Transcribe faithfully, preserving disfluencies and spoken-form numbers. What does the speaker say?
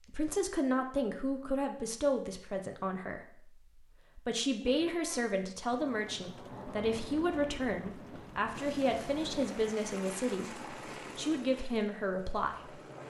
Princess could not think who could have bestowed this present on her. But she bade her servant to tell the merchant that if he would return after he had finished his business in the city, she would give him her reply.